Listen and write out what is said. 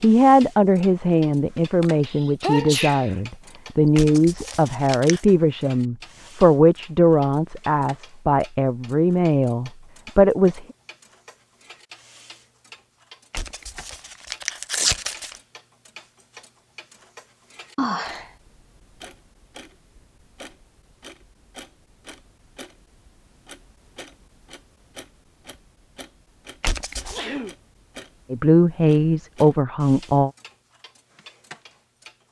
He had under his hand the information which he desired, the news of Harry Feversham, for which Durrance asked by every mail. But it was a blue haze overhung all.